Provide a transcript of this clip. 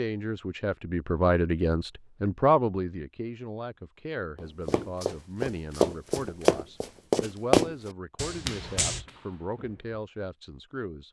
dangers which have to be provided against, and probably the occasional lack of care has been the cause of many an unreported loss, as well as of recorded mishaps from broken tail shafts and screws.